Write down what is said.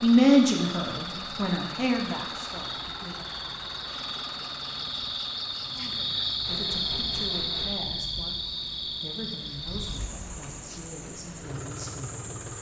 Imagine her when her hair got started with a pattern. If it's a picture with the past, what? Everybody knows what that past is and where we stand.